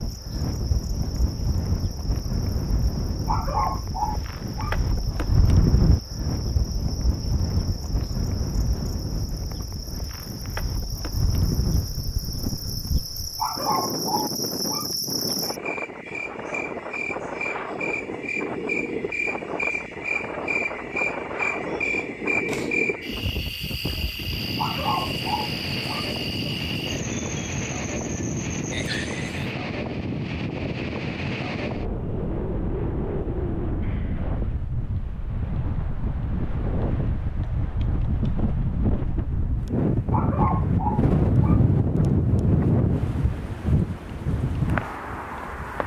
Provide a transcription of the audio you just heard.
(no speech)